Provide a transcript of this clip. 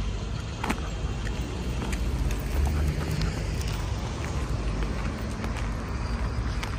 (no speech)